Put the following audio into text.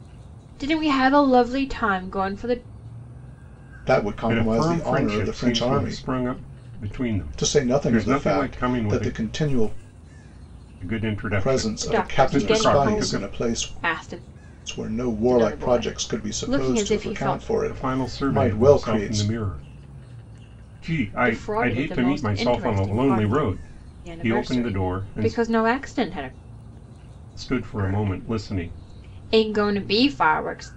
Didn't we have a lovely time going for the... That would compromise the honor of the French army, sprung up between them. To say nothing of the fact that the continual presence of a captive spies in a place where no warlike projects could be supposed to account for it might well create... Gee, I'd hate to meet myself on a lonely road. He opened the door and... Because no accident had occurred. Stood for a moment listening. Ain't going to be fireworks.